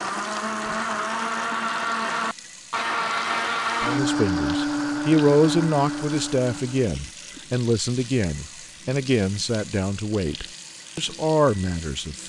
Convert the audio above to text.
on his fingers, he arose and knocked with his staff again, and listened again, and again sat down to wait. These are matters of